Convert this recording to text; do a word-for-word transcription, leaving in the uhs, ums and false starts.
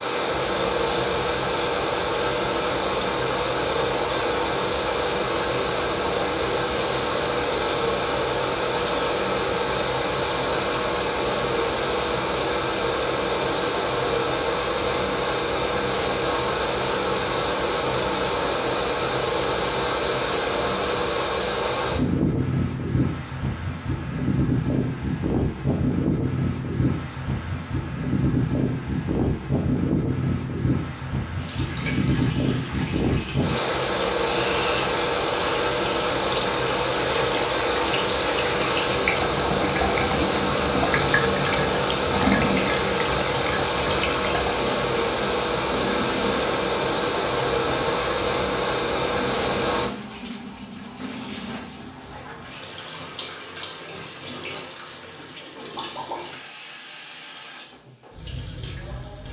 (no speech)